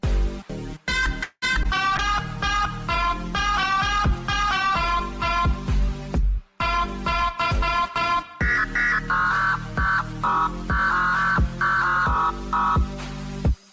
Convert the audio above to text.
(no speech)